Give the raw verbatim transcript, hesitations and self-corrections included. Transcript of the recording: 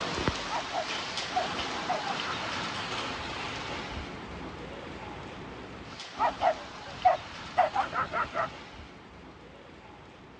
(no speech)